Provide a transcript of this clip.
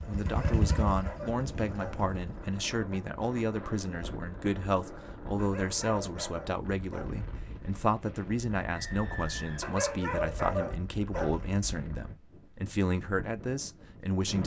When the doctor was gone, Lawrence begged my pardon and assured me that all the other prisoners were in good health, although their cells were swept out regularly, and thought that the reason I asked no questions must be that I thought him incapable of answering them. And feeling hurt at this, and wishing